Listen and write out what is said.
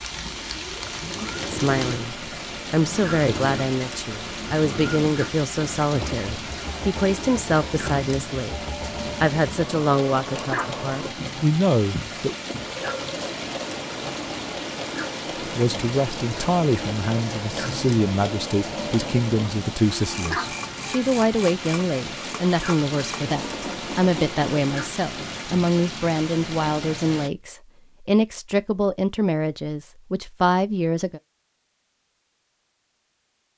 Smiling. I'm so very glad I met you. I was beginning to feel so solitary. He placed himself beside Miss Lake. I've had such a long walk across the park. We know that was to wrest entirely from the hands of the Sicilian majesty his kingdoms of the two Sicilies. She's a wide-awake young lady, and nothing the worse for that. I'm a bit that way myself, among these Brandons, Wilders, and Lakes. Inextricable intermarriages, which 5 years ago